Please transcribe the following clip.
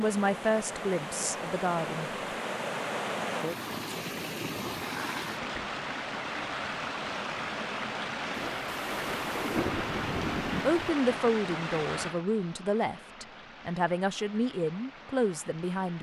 was my first glimpse of the garden. Opened the folding doors of a room to the left, and having ushered me in, closed them behind me.